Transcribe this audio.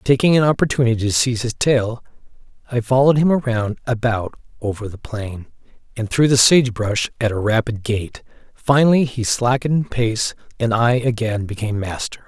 Taking an opportunity to seize his tail, I followed him around about over the plain and through the sagebrush at a rapid gait. Finally, he slackened pace, and I again became master.